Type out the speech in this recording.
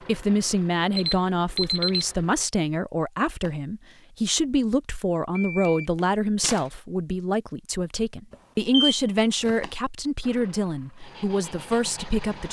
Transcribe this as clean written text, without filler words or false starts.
If the missing man had gone off with Maurice the Mustanger or after him, he should be looked for on the road the latter himself would be likely to have taken. The English adventurer Captain Peter Dillon, who was the first to pick up the